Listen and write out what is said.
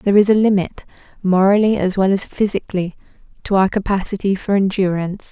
There is a limit, morally as well as physically, to our capacity for endurance.